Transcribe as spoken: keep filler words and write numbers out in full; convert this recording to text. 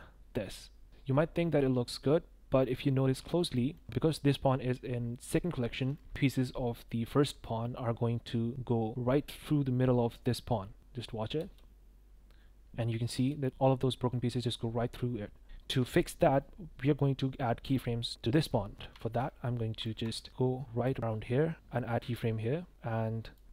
this. You might think that it looks good, but if you notice closely, because this pawn is in second collection, pieces of the first pawn are going to go right through the middle of this pawn. Just watch it. And you can see that all of those broken pieces just go right through it. To fix that, we are going to add keyframes to this pawn. For that, I'm going to just go right around here and add keyframe here, and